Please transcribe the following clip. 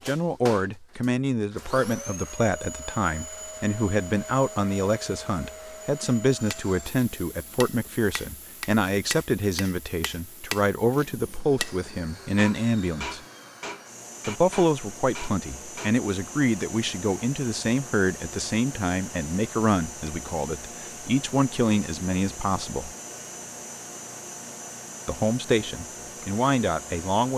General Ord, commanding the Department of the Platte at the time, and who had been out on the Alexis hunt, had some business to attend to at Fort McPherson, and I accepted his invitation to ride over to the post with him in an ambulance. The buffaloes were quite plenty, and it was agreed that we should go into the same herd at the same time and make a run, as we called it, each one killing as many as possible. The home station, in Wyandotte, a long way